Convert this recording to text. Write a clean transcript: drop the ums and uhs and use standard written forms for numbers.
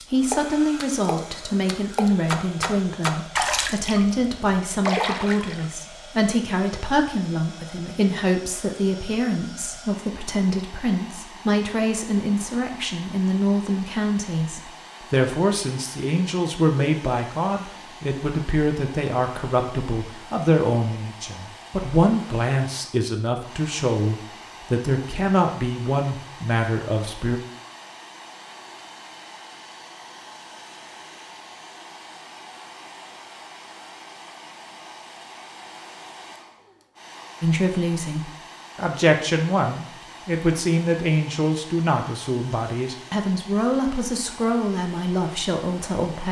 He suddenly resolved to make an inroad into England, attended by some of the borderers, and he carried Perkin along with him in hopes that the appearance of the pretended prince might raise an insurrection in the northern counties. Therefore, since the angels were made by God, it would appear that they are corruptible of their own nature. But one glance is enough to show that there cannot be one matter of spirit. Danger of losing. Objection 1. It would seem that angels do not assume bodies. Heavens roll up as a scroll ere my love shall alter or